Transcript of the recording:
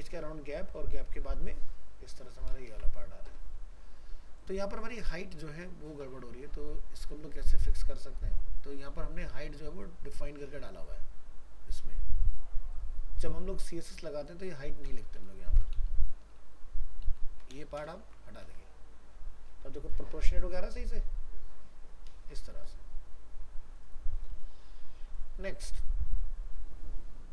इसके around gap और gap के बाद में इस तरह से हमारा ये वाला पार्ट आ रहा है। तो यहाँ पर हमारी हाइट जो है वो गड़बड़ हो रही है, तो इसको हम लोग कैसे फिक्स कर सकते हैं। तो यहाँ पर हमने हाइट जो है वो डिफाइन करके डाला हुआ है इसमें। जब हम लोग CSS लगाते हैं तो ये हाइट नहीं लिखते हम लोग, यहाँ पर ये पार्ट आप हटा देंगे। तो देखो प्रोपोर्शनेट वगैरह सही से इस तरह से। नेक्स्ट